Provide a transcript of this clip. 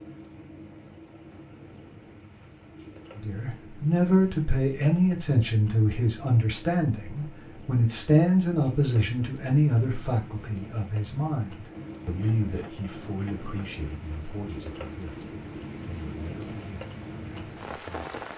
Never to pay any attention to his understanding when it stands in opposition to any other faculty of his mind. Believe that he fully appreciated the importance of the gift.